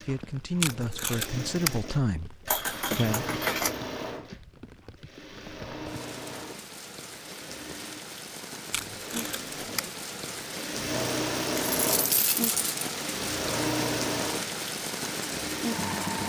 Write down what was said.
He had continued thus for a considerable time. Then,